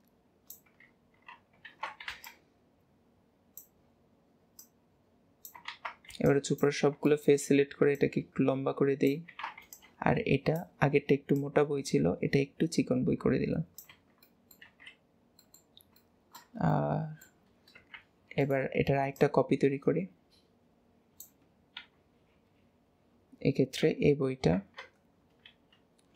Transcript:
এবারে সুপার সবগুলো face select করে এটাকে একটু লম্বা করে দেই, আর এটা আগেরটা একটু মোটা বই ছিল, এটা একটু চিকন বই করে দিলাম। আর এবার এটার আরেকটা কপি তৈরি করি। এক্ষেত্রে এই বইটা